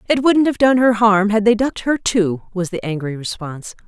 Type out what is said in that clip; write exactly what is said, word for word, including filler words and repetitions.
It wouldn't have done her harm had they ducked her too, was the angry response.